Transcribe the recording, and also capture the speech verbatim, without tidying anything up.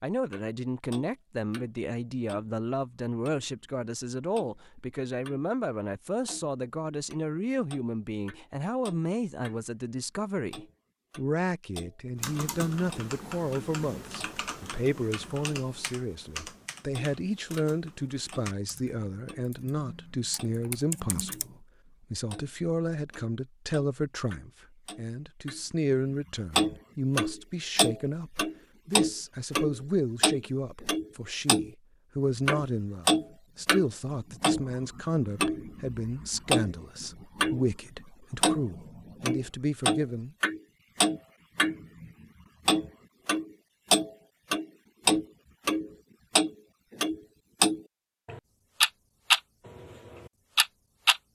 I know that I didn't connect them with the idea of the loved and worshipped goddesses at all, because I remember when I first saw the goddess in a real human being and how amazed I was at the discovery. Racket and he had done nothing but quarrel for months. The paper is falling off seriously. They had each learned to despise the other, and not to sneer was impossible. Miss Altifiorla had come to tell of her triumph, and to sneer in return. You must be shaken up. This, I suppose, will shake you up, for she, who was not in love, still thought that this man's conduct had been scandalous, wicked, and cruel, and if to be forgiven,